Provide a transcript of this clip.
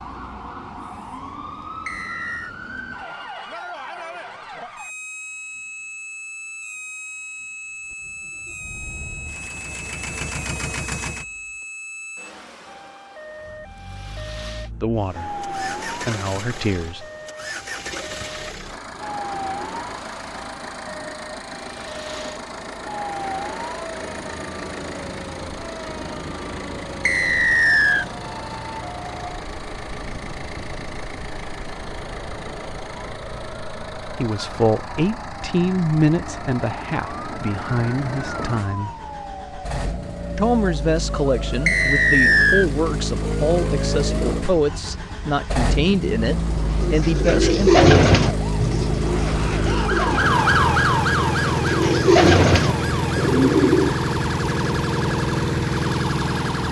The water, and now her tears. He was full 18 minutes and a half behind his time. Chalmers' vast collection, with the full works of all accessible poets not contained in it, and the best